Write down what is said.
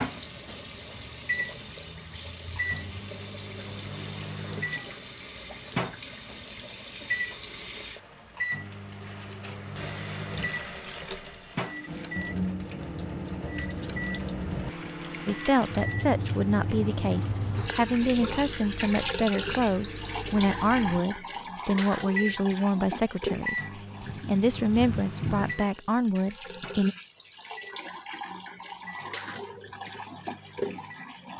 He felt that such would not be the case, having been accustomed to much better clothes when at Arnwood than what were usually worn by secretaries; and this remembrance brought back Arnwood in